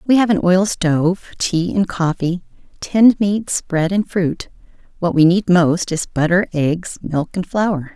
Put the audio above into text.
We have an oil stove, tea and coffee, tinned meats, bread and fruit. What we need most is butter, eggs, milk, and flour.